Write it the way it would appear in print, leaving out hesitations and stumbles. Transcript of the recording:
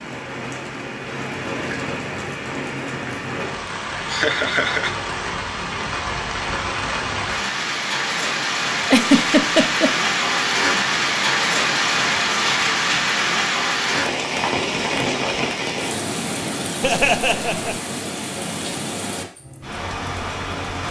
(no speech)